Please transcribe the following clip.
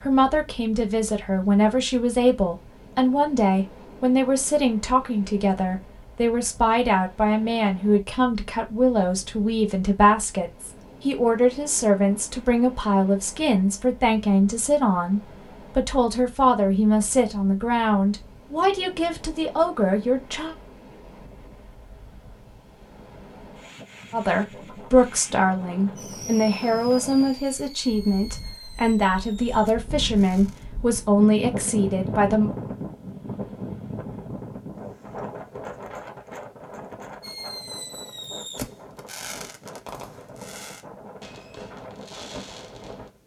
Her mother came to visit her whenever she was able, and one day, when they were sitting talking together, they were spied out by a man who had come to cut willows to weave into baskets. He ordered his servants to bring a pile of skins for Thankane to sit on, but told her father he must sit on the ground. "Why do you give to the ogre your child?" Father, Brooks Darling, in the heroism of his achievement and that of the other fishermen, was only exceeded by the